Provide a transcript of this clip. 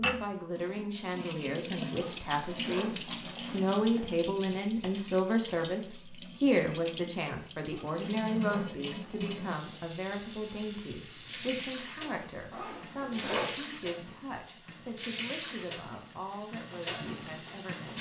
by glittering chandeliers and rich tapestries, snowy table linen and silver service, here was the chance for the ordinary roast beef to become a veritable dainty, with some character, some distinctive touch that should lift it above all that roast beef has ever been.